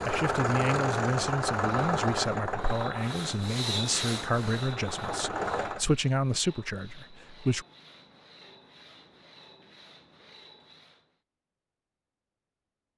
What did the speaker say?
I shifted the angles and incidence of the wings, reset my propeller angles, and made the necessary carburetor adjustments, switching on the supercharger, which